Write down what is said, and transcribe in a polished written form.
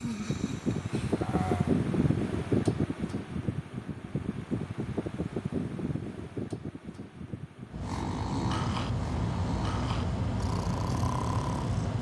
(no speech)